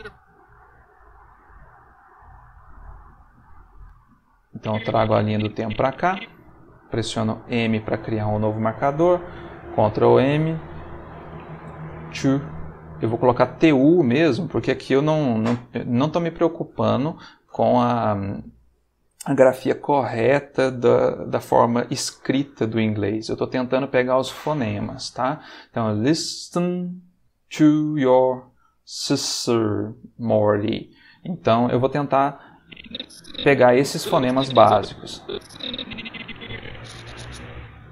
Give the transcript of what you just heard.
Então eu trago a linha do tempo para cá, pressiono M para criar um novo marcador, Ctrl M, eu vou colocar TU mesmo, porque aqui eu não estou me preocupando com a grafia correta da forma escrita do inglês. Eu estou tentando pegar os fonemas, tá? Então, listen to your sister, Morty. Então, eu vou tentar pegar esses fonemas básicos.